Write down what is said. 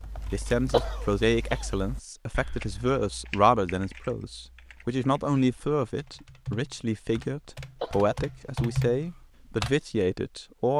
This sense of prosaic excellence affected his verse rather than his prose, which is not only fervid, richly figured, poetic as we say, but vitiated or